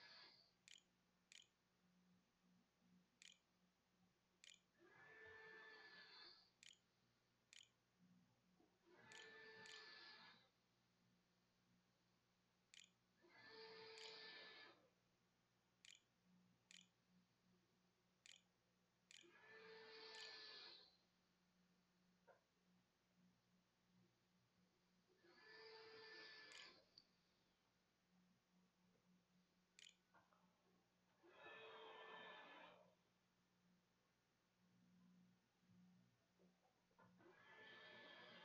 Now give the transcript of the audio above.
(no speech)